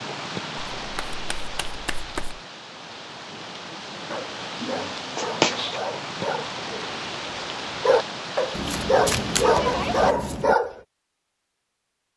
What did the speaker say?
(no speech)